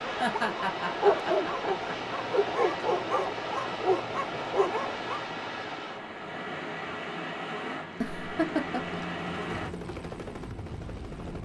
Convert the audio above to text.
(no speech)